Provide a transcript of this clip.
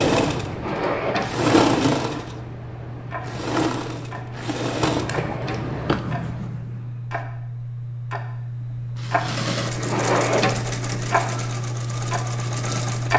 (no speech)